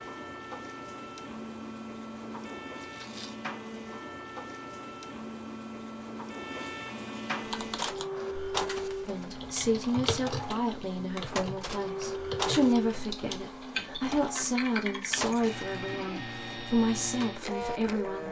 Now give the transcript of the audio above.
And seating herself quietly in her former place. She'll never forget it. I felt sad and sorry for everyone, for myself and for everyone.